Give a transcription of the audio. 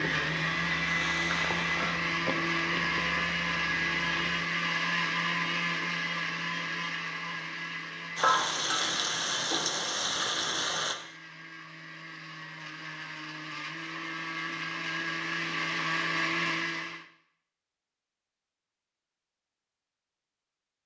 (no speech)